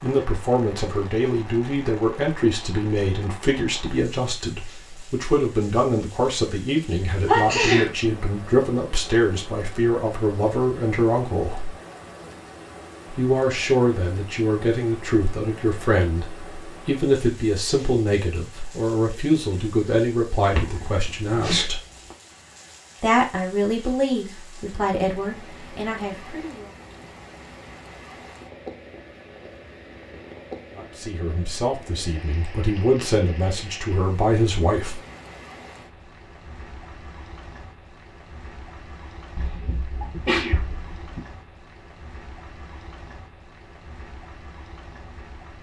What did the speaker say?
In the performance of her daily duty, there were entries to be made and figures to be adjusted, which would have been done in the course of the evening had it not been that she had been driven upstairs by fear of her lover and her uncle. You are sure, then, that you are getting the truth out of your friend, even if it be a simple negative, or a refusal to give any reply to the question asked. That I really believe, replied Edward, and I have pretty well... Not see her himself this evening, but he would send a message to her by his wife.